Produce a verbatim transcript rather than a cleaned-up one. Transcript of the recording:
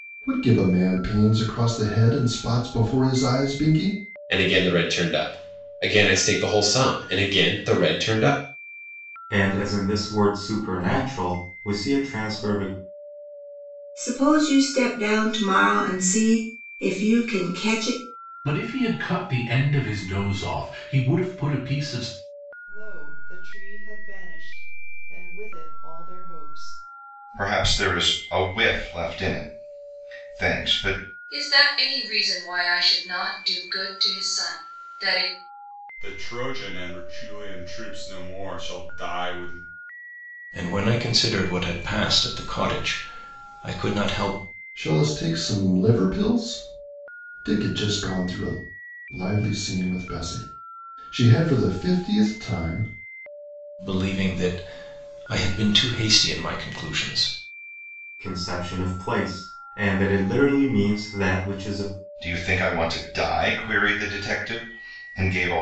What give a man pains across the head and spots before his eyes, Binky? And again the red turned up. Again I staked the whole sum, and again the red turned up. And as in this word supernatural, we see a transfer of... Suppose you step down tomorrow and see if you can catch it. But if he had cut the end of his nose off, he would have put a piece of... Lo, the tree had vanished, and with it all their hopes. Perhaps there is a whiff left in it. Thanks, but... Is that any reason why I should not do good to his son, that it... The Trojan and Herculean troops no more shall die with me. And when I considered what had passed at the cottage, I could not help... Shall us take some liver pills? Dick had just gone through a lively scene with Bessie. She had for the fiftieth time... Believing that I had been too hasty in my conclusions. Conception of place, and that it literally means that which is a... Do you think I want to die? Queried the detective, and gave a